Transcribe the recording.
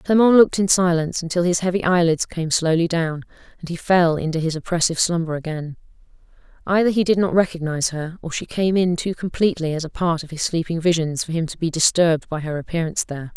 Clement looked in silence until his heavy eyelids came slowly down, and he fell into his oppressive slumber again. Either he did not recognize her, or she came in too completely as a part of his sleeping visions for him to be disturbed by her appearance there.